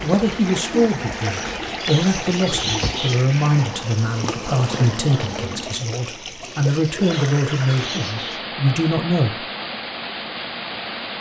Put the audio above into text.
Whether he restored the plate, or left the lost one as a reminder to the man of the part he had taken against his lord, and the return the lord had made him, we do not know.